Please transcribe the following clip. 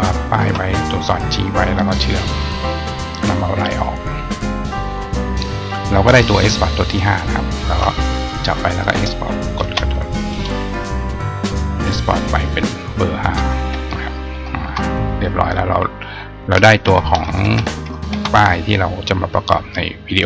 ป้ายไว้ตัวสอดชี้ไว้แล้วก็เชื่อมนำเอาไหลออกเราก็ได้ตัว export ตัวที่5นะครับแล้วก็จับไปแล้วก็ export กดกระโดด export ไปเป็นเบอร์5นะครับเรียบร้อยแล้วเราได้ตัวของป้ายที่เราจะมาประกอบในวิดีโอ